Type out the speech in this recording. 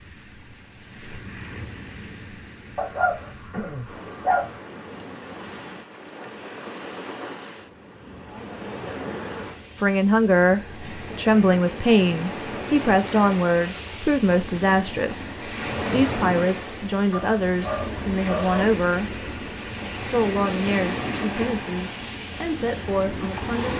Suffering and hunger, trembling with pain, he pressed onward, proved most disastrous. These pirates, joined with others whom they had won over, stole Laudonniere's chief tenancies, and set forth on a plundering